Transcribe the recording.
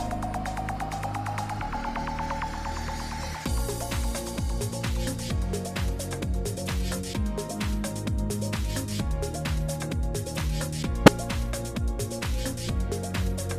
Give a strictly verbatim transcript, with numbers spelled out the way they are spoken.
(no speech)